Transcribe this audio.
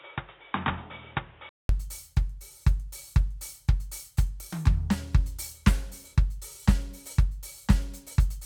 (no speech)